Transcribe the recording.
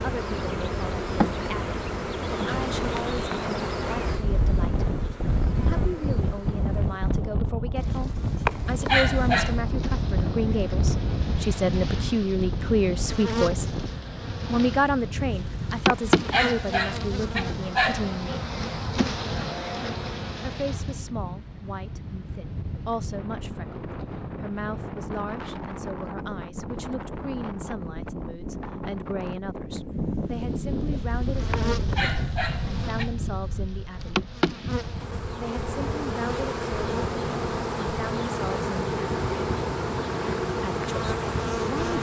Other people may call that being happy, but I shall always call it quite free of delight. Have we really only another mile to go before we get home?" "I suppose you are Mr. Matthew Cuthbert of Green Gables?" she said in a peculiarly clear, sweet voice. "When we got on the train I felt as if everybody must be looking at me and pitying me." Her face was small, white, and thin, also much freckled. Her mouth was large, and so were her eyes, which looked green in some lights and moods, and gray in others. They had simply rounded a curve in the road, and found themselves in the avenue. Abby Church. Why